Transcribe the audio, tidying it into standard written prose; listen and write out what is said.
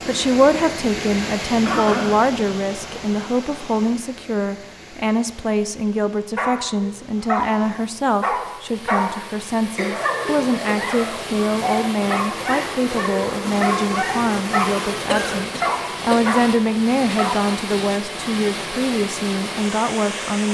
but she would have taken a tenfold larger risk in the hope of holding secure Anna's place in Gilbert's affections until Anna herself should come to her senses. He was an active, hale old man, quite capable of managing the farm in Gilbert's absence. Alexander McNair had gone to the West 2 years previously and got work on the